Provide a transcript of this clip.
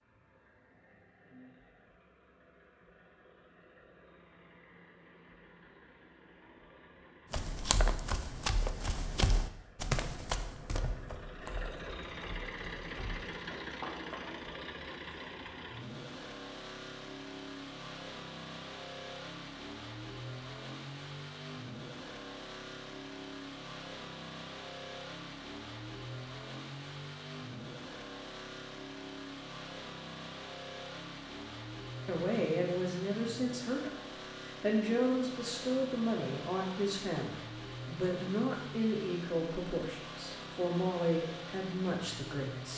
Away and was never since heard of. And Jones bestowed the money on his family, but not in equal proportions, for Molly had much the greatest.